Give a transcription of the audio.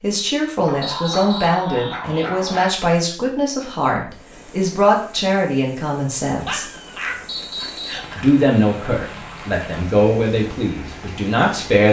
His cheerfulness was unbounded, and it was matched by his goodness of heart, his broad charity and common sense. Do them no hurt. Let them go where they please, but do not spare